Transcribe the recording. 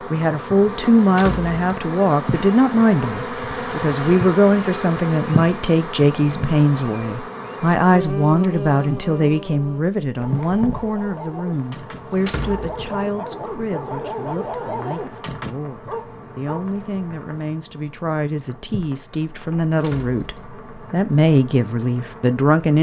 We had a full 2.5 miles to walk, but did not mind them, because we were going for something that might take Jakey's pains away. My eyes wandered about until they became riveted on one corner of the room, where stood a child's crib which looked like gold. The only thing that remains to be tried is the tea steeped from the nettle root. That may give relief. The drunken